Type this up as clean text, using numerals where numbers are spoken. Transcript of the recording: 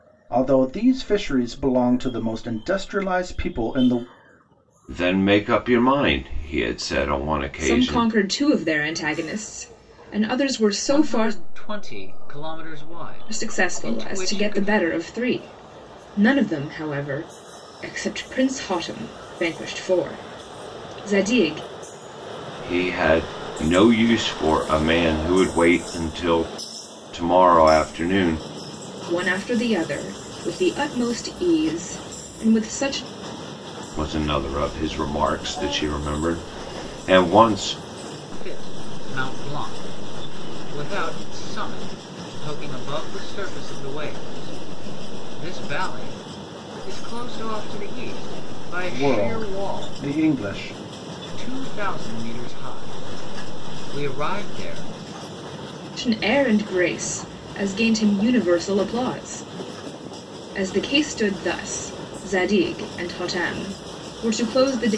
although these fisheries belong to the most industrialized people in the... Then make up your mind, he had said on one occasion. Some conquered 2 of their antagonists, and others were so far 20 kilometers wide, successful as to get the better of 3. None of them, however, except Prince Hotham, vanquished 4. Zadig. He had no use for a man who would wait until tomorrow afternoon. One after the other, with the utmost ease, and with such... was another of his remarks that she remembered. And once... hit Mount Blanc, without its summit poking above the surface of the waves. This valley is closed off to the east by a sheer wall. The English. 2,000 meters high. We arrived there. An air and grace as gained him universal applause. As the case stood thus, Zadig and Hotham were to close the day